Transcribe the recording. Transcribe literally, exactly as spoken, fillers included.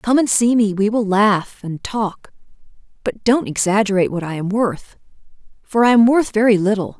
Come and see me, we will laugh and talk. But don't exaggerate what I am worth, for I am worth very little.